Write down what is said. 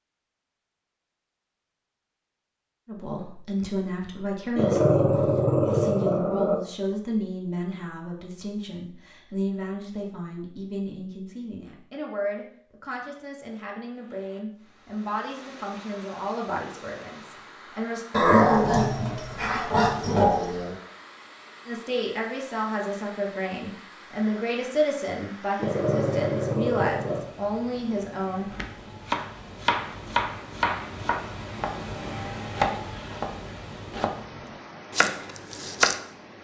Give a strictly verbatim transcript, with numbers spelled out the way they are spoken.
And to enact vicariously the singular roles shows the need men have of distinction, and the advantage they find even in conceiving it. In a word, the consciousness inhabiting the brain embodies the functions of all the body's organs, and responds. In the state, every cell has a separate brain, and the greatest citizen, by his existence, realizes only his own